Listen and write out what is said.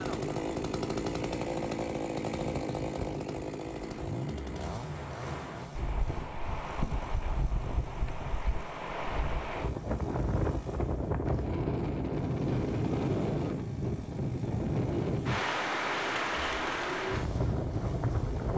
(no speech)